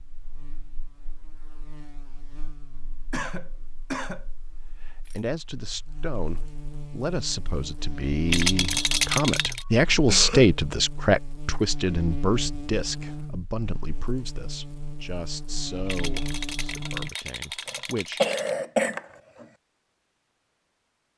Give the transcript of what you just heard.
And as to the stone, let us suppose it to be comet. The actual state of this cracked, twisted, and burst disk abundantly proves this. Just so, said Barbicane, which...